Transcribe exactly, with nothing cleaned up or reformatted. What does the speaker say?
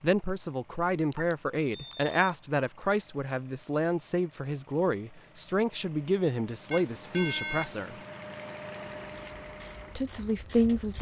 Then Percival cried in prayer for aid, and asked that if Christ would have this land saved for his glory, strength should be given him to slay this fiendish oppressor. To, to leave things as